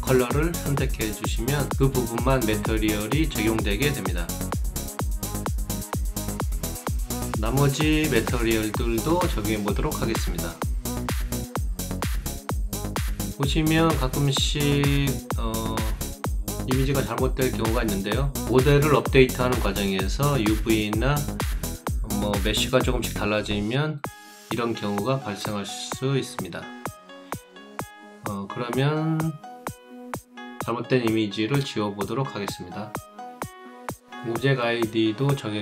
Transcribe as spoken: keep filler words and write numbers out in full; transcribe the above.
컬러를 선택해 주시면 그 부분만 매터리얼이 적용되게 됩니다. 나머지 매터리얼들도 적용해 보도록 하겠습니다. 보시면 가끔씩 어, 이미지가 잘못될 경우가 있는데요. 모델을 업데이트하는 과정에서 유브이나 뭐 메쉬가 조금씩 달라지면 이런 경우가 발생할 수 있습니다. 어, 그러면 잘못된 이미지를 지워 보도록 하겠습니다. 오브젝트 아이디도 정해